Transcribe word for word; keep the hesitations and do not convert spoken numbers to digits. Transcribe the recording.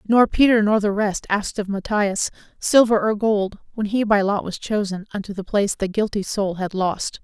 Nor Peter nor the rest asked of Matthias silver or gold, when he by lot was chosen unto the place the guilty soul had lost.